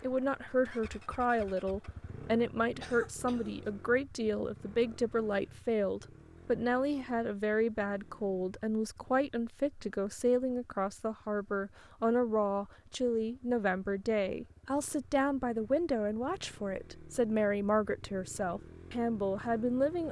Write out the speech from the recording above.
It would not hurt her to cry a little, and it might hurt somebody a great deal if the Big Dipper light failed. But Nellie had a very bad cold, and was quite unfit to go sailing across the harbor on a raw, chilly November day. "I'll sit down by the window and watch for it," said Mary Margaret to herself. Campbell had been living